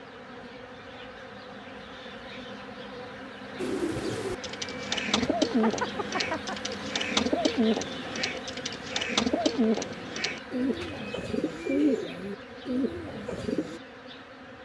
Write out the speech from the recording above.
(no speech)